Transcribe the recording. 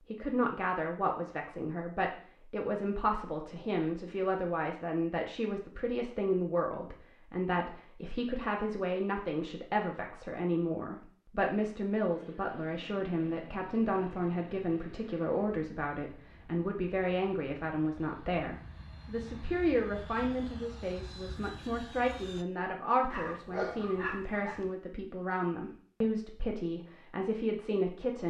He could not gather what was vexing her, but it was impossible to him to feel otherwise than that she was the prettiest thing in the world, and that, if he could have his way, nothing should ever vex her any more. But Mr. Mills, the butler, assured him that Captain Donnithorne had given particular orders about it, and would be very angry if Adam was not there. The superior refinement of his face was much more striking than that of Arthur's when seen in comparison with the people round them. He used pity, as if he had seen a kitten